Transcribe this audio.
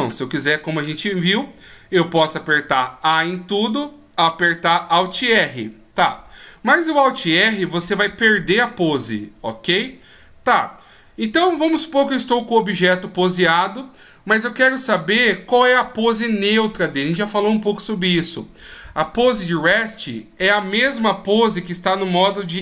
Se eu quiser, como a gente viu, eu posso apertar A em tudo, apertar Alt R, tá? Mas o Alt R você vai perder a pose, ok? Tá, então vamos supor que eu estou com o objeto poseado, mas eu quero saber qual é a pose neutra dele. A gente já falou um pouco sobre isso. A pose de Rest é a mesma pose que está no modo de